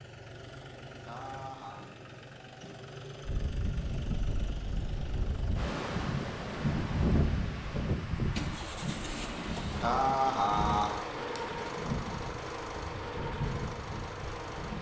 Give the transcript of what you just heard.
(no speech)